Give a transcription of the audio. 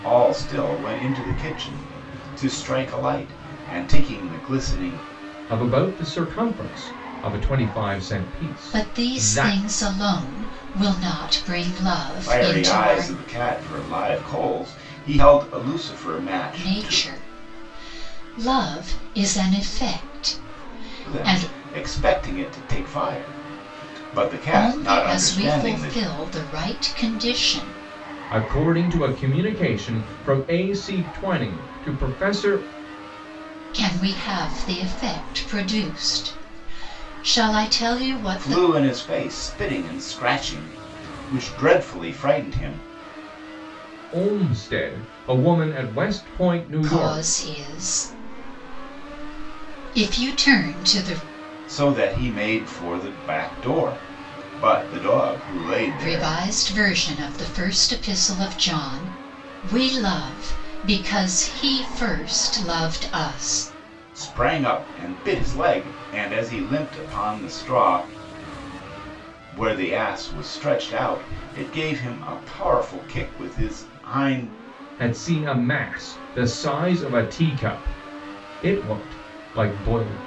All still went into the kitchen to strike a light, and taking the glistening of about the circumference of a 25-cent piece. But these things alone will not bring love fiery into eyes of the cat for live coals. He held a lucifer match. Nature. Love is an effect, and expecting it to take fire. But the cat, only not understanding as we fulfill the right condition. According to a communication from A.C. Twining to Professor, can we have the effect produced? Shall I tell you what flew in his face, spitting and scratching, which dreadfully frightened him. Olmsted, a woman at West Point, New York. Cause is, if you turn to the... So that he made for the back door. But the dog who laid there... Revised version of the first epistle of John. We love because he first loved us. Sprang up and bit his leg, and as he limped upon the straw where the ass was stretched out, it gave him a powerful kick with his hind. Had seen a mass the size of a teacup. It looked like boiled